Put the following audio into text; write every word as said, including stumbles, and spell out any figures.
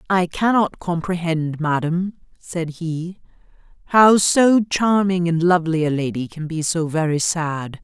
"I cannot comprehend, madam," said he, "how so charming and lovely a lady can be so very sad.